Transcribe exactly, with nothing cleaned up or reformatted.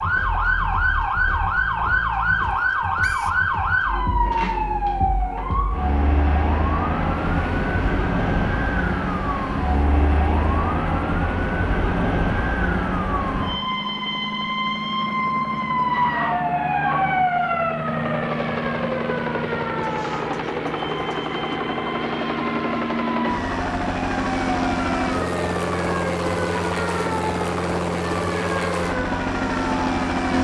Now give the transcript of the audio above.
(no speech)